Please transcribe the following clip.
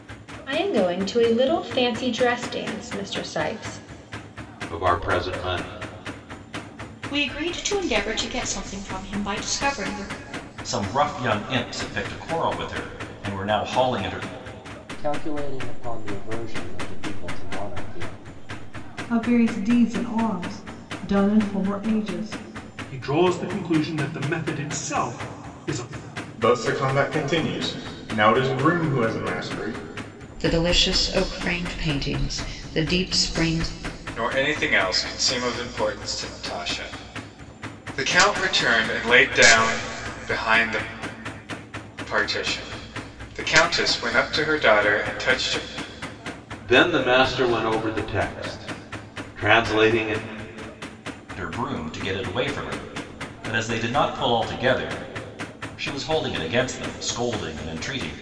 I am going to a little fancy dress dance, Mr. Sykes. Of our present money. We agreed to endeavor to get something from him by discovering her. Some rough young imps had picked a quarrel with her, and were now hauling at her. Calculating upon the aversion of the people to monarchy. Of various deeds and arms, done in former ages. He draws the conclusion that the method itself is a... Thus the combat continues. Now it is Groom who has the mastery. The delicious oak-framed paintings, the deep springs... Nor anything else could seem of importance to Natasha. The Count returned and laid down behind the partition. The Countess went up to her daughter and touched her. Then the master went over the text, translating it her broom to get it away from her. But as they did not pull all together, she was holding it against them, scolding and entreating.